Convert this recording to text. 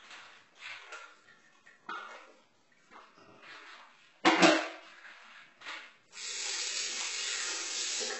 (no speech)